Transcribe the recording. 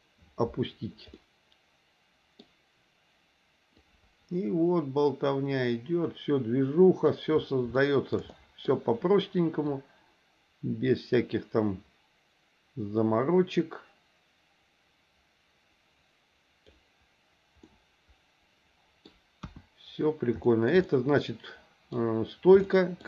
опустить. И вот болтовня идет, все движуха, все создается, все по-простенькому, без всяких там заморочек. Все прикольно. Это значит стойка.